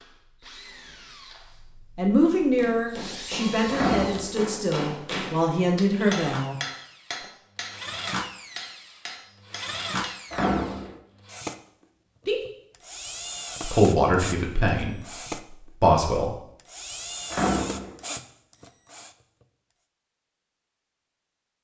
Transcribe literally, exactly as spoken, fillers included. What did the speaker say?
And moving nearer, she bent her head and stood still while he undid her veil. Cold water to give it pain. Boswell.